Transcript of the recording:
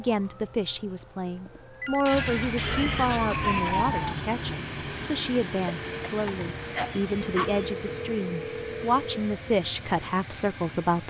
again to the fish he was playing. Moreover, he was too far out in the water to catch him, so she advanced slowly, even to the edge of the stream, watching the fish cut half circles about